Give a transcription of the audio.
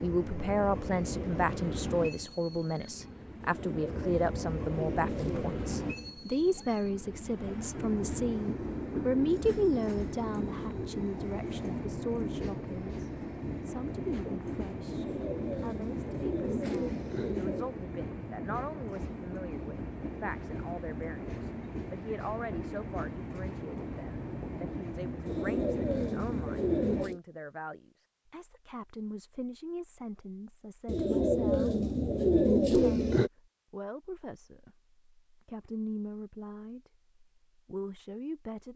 We will prepare our plans to combat and destroy this horrible menace, after we have cleared up some of the more baffling points. These various exhibits from the scene were immediately lowered down the hatch in the direction of the storage lockers, some to be eaten fresh, others to be preserved. The result had been that not only was he familiar with facts in all their bearings, but he had already so far differentiated them that he was able to arrange them in his own mind according to their values. As the captain was finishing his sentence, I said to myself, "Well, Professor," Captain Nemo replied, "we'll show you better